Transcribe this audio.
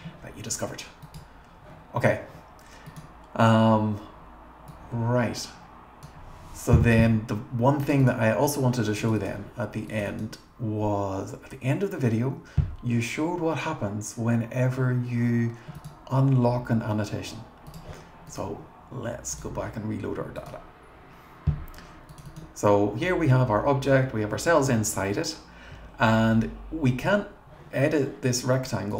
that you discovered. Okay. Right. So then the one thing that I also wanted to show then at the end was, at the end of the video, you showed what happens whenever you unlock an annotation. So let's go back and reload our data. So here we have our object, we have our cells inside it, and we can't edit this rectangle